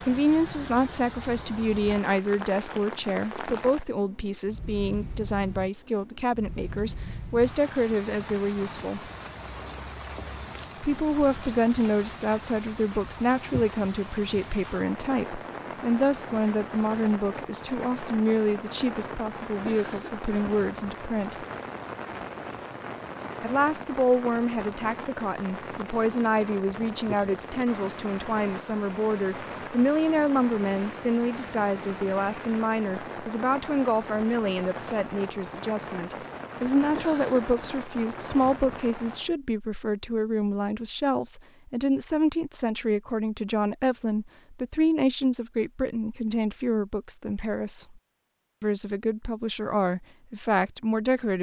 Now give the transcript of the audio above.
Convenience was not sacrificed to beauty in either desk or chair, but both the old pieces, being designed by skilled cabinet makers, were as decorative as they were useful. People who have begun to notice the outside of their books naturally come to appreciate paper and type, and thus learn that the modern book is too often merely the cheapest possible vehicle for putting words into print. At last the bollworm had attacked the cotton, the poison ivy was reaching out its tendrils to entwine the summer border, the millionaire lumberman, thinly disguised as the Alaskan miner, was about to engulf our Millie and upset nature's adjustment. It is natural that where books were few, small bookcases should be preferred to a room lined with shelves, and in the 17th century, according to John Evelyn, the 3 nations of Great Britain contained fewer books than Paris. Of a good publisher are, in fact, more decorative